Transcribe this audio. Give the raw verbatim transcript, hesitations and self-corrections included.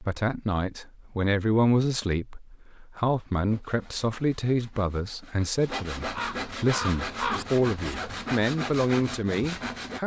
But at night, when everyone was asleep, Halfman crept softly to his brothers and said to them, "Listen, all of you, men belonging to me.